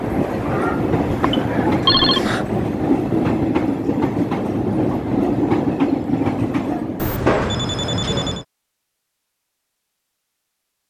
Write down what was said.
(no speech)